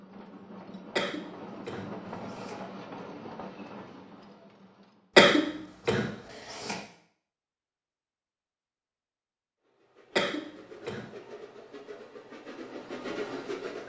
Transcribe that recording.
(no speech)